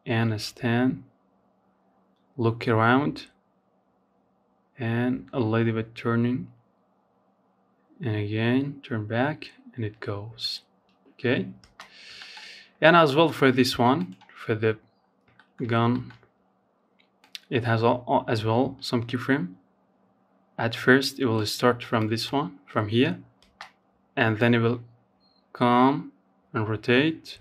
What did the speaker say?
and stand, look around, and a little bit turning, and again turn back, and it goes. Okay, and as well for this one, for the gun, it has as well some keyframe. At first it will start from this one, from here, and then it will come and rotate